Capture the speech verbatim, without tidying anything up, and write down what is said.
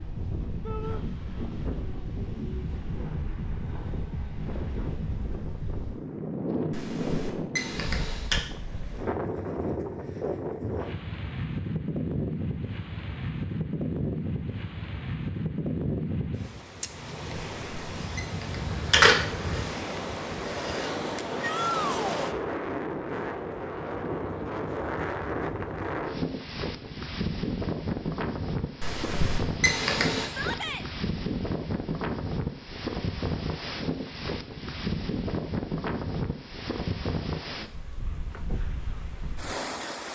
(no speech)